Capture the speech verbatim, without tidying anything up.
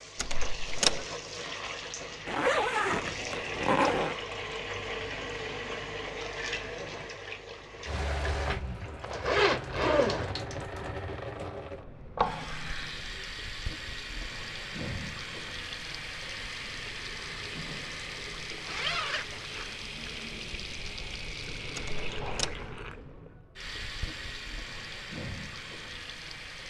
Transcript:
(no speech)